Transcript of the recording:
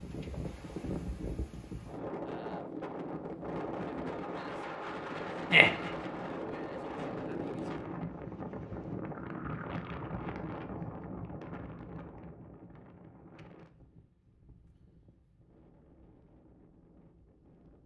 (no speech)